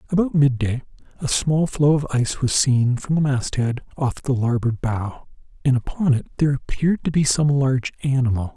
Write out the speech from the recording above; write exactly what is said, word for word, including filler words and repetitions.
About midday, a small floe of ice was seen from the masthead off the larboard bow, and upon it there appeared to be some large animal.